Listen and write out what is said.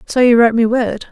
So you wrote me word.